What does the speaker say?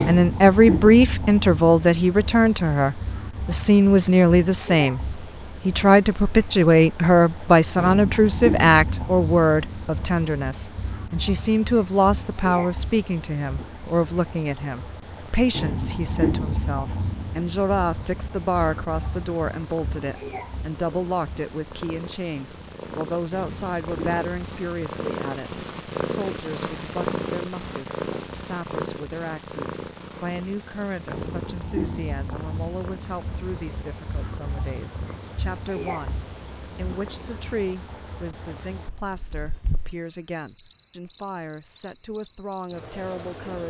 and in every brief interval that he returned to her, the scene was nearly the same. He tried to propitiate her by some unobtrusive act or word of tenderness, and she seemed to have lost the power of speaking to him or of looking at him. "Patience," he said to himself. Enjolras fixed the bar across the door and bolted it, and double locked it with key and chain, while those outside were battering furiously at it, the soldiers with the butts of their muskets, the sappers with their axes. By a new current of such enthusiasm Romola was helped through these difficult summer days. Chapter 1, in which the tree with the zinc plaster appears again. And fire set to a throng of terrible courage